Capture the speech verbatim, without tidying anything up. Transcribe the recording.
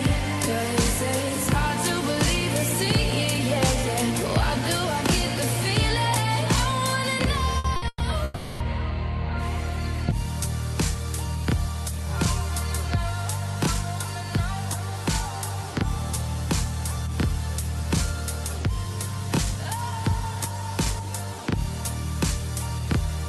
(no speech)